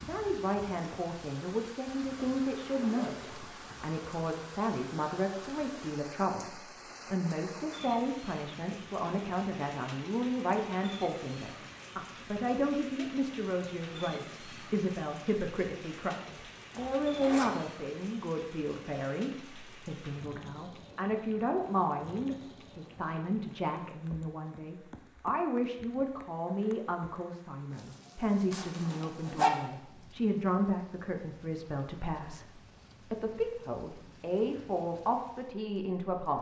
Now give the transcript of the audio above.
Sally's right-hand forefinger was saying the things it shouldn't, and it caused Sally's mother a great deal of trouble, and most of Sally's punishments were on account of that unruly right-hand forefinger. But I don't admit Mr. Rozier's right, Isabel hypocritically cried. There is another thing, good field fairy, said Brindlecow, and if you don't mind, said Simon to Jack and Nina one day, I wish you would call me Uncle Simon. Pansy stood in the open doorway. She had drawn back the curtain for Isabel to pass. At the 5th hole, A falls off the tee into a pond.